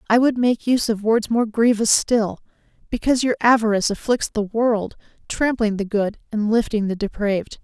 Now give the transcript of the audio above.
I would make use of words more grievous still, because your avarice afflicts the world, trampling the good and lifting the depraved.